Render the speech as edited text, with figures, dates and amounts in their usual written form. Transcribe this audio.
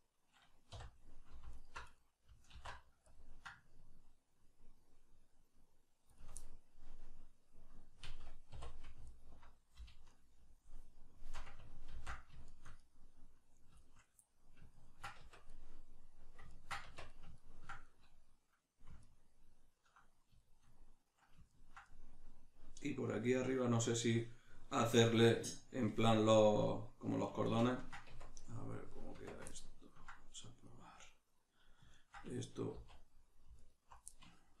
Y por aquí arriba no sé si hacerle en plan como los cordones. A ver cómo queda esto. Vamos a probar. Esto